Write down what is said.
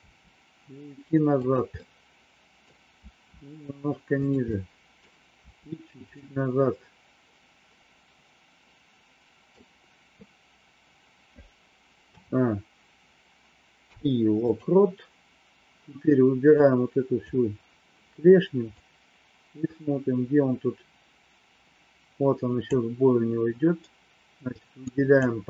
И идти назад. И немножко ниже. И чуть-чуть назад. И локрот. Теперь выбираем вот эту всю клешню. И смотрим, где он тут. Вот он еще в бой у него идет. Значит, выделяем